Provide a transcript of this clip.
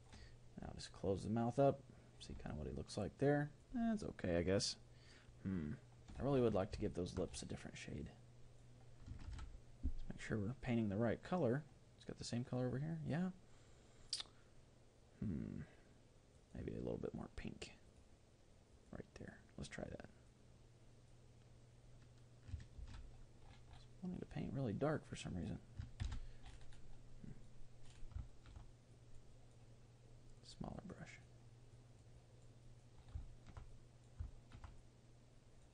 Now just close the mouth up. See kind of what he looks like there. That's okay, I guess. I really would like to give those lips a different shade. Let's make sure we're painting the right color. It's got the same color over here. Yeah. Maybe a little bit more pink. Right there. Let's try that. I wanted to paint really dark for some reason. Smaller brush.